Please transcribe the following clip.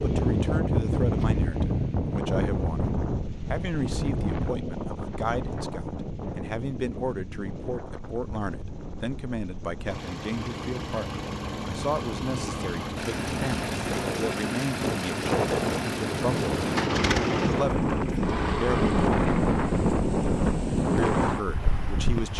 but to return to the thread of my narrative, which I have wanted. Having received the appointment of a guide and scout, and having been ordered to report at Fort Larned, then commanded by Captain Dangerfield Parker, I saw it was necessary to take the family of what remained to me to the buffalo, 11, barely the herd, which he was